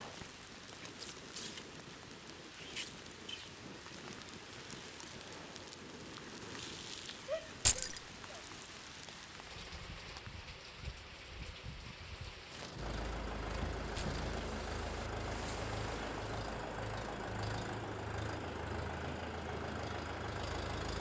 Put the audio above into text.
(no speech)